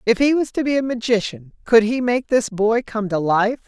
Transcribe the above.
If he was to be a magician, could he make this boy come to life?